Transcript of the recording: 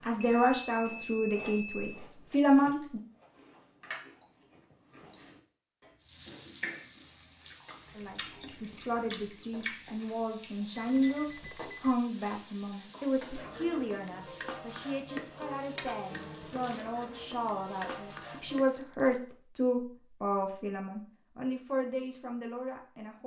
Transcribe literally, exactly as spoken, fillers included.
as they rushed out through the gateway. Philemon light, which flooded the streets and walls in shining roofs, hung back the moment. It was peculiar enough, for she had just got out of bed, throwing an old shawl about her. She was hurt, too. Oh, Philemon, only four days from the Laura and a